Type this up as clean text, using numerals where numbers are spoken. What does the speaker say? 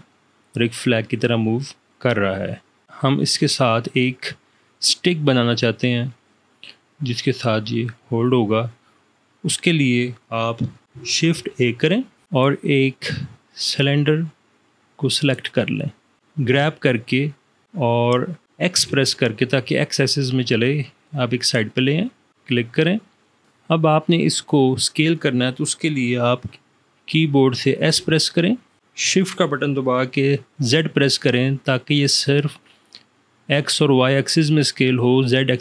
और एक फ्लैग की तरह मूव कर रहा है। हम इसके साथ एक स्टिक बनाना चाहते हैं जिसके साथ ये होल्ड होगा। उसके लिए आप शिफ्ट A करें और एक सिलेंडर को सिलेक्ट कर लें, ग्रैब करके और X प्रेस करके ताकि X एक्सिस में चले। आप एक साइड पे लें, क्लिक करें। अब आपने इसको स्केल करना है तो उसके लिए आप कीबोर्ड से S प्रेस करें, शिफ्ट का बटन दबा के Z प्रेस करें ताकि ये सिर्फ X और Y एक्सिस में स्केल हो, Z